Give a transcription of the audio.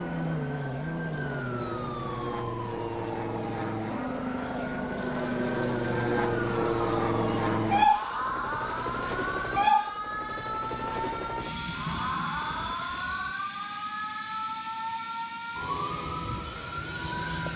(no speech)